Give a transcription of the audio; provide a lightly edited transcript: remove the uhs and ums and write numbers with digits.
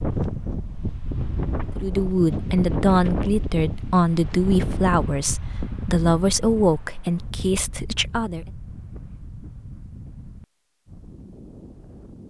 Through the wood, and the dawn glittered on the dewy flowers. The lovers awoke and kissed each other.